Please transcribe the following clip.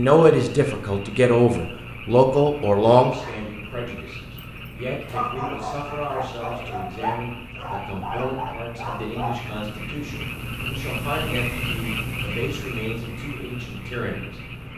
I know it is difficult to get over local or long-standing prejudices, yet if we will suffer ourselves to examine the component parts of the English Constitution, we shall find that the base remains in two ancient tyrannies,